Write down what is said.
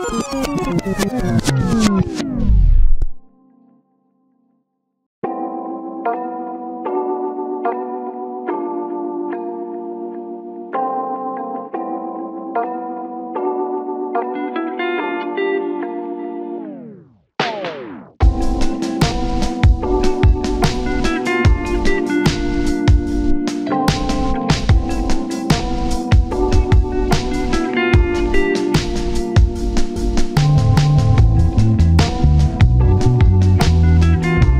(no speech)